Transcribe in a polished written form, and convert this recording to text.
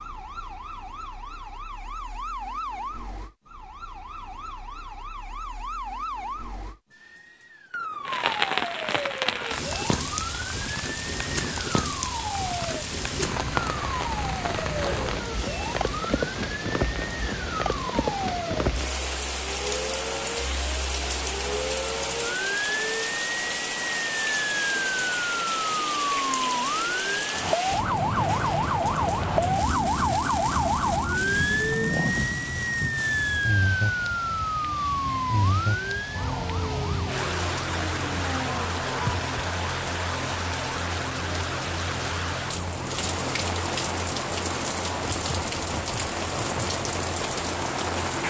(no speech)